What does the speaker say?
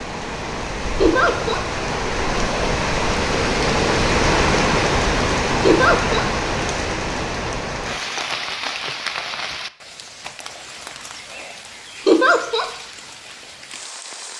(no speech)